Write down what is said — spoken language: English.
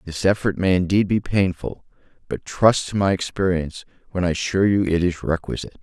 This effort may indeed be painful, but trust to my experience when I assure you it is requisite.